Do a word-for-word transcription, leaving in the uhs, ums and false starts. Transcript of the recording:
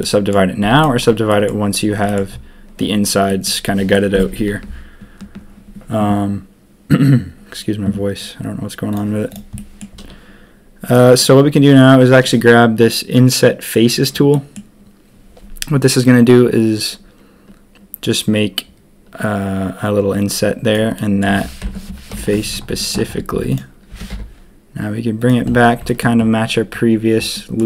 subdivide it now or subdivide it once you have the insides kind of gutted out here. Um, excuse my voice, I don't know what's going on with it. Uh, so what we can do now is actually grab this Inset Faces tool. What this is going to do is just make uh, a little inset there, and that face specifically. Now we can bring it back to kind of match our previous loop.